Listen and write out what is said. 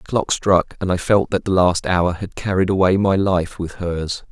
Clock struck, and I felt that the last hour had carried away my life with hers.